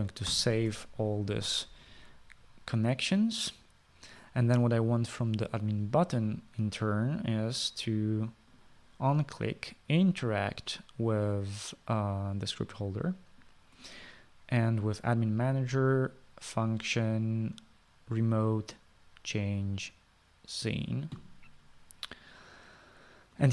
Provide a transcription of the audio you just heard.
I'm going to save all these connections. And then what I want from the admin button in turn is to on-click, interact with the script holder, and with admin manager function remote change scene.